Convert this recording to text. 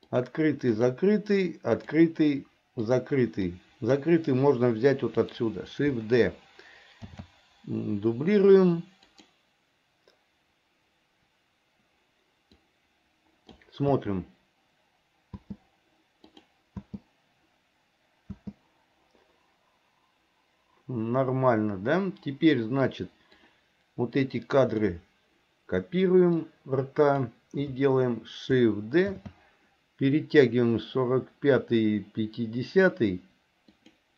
Открытый, закрытый, открытый, закрытый. Закрытый можно взять вот отсюда. Shift-D. Дублируем. Смотрим. Нормально, да? Теперь, значит, вот эти кадры копируем рта и делаем Shift-D. Перетягиваем 45 и 50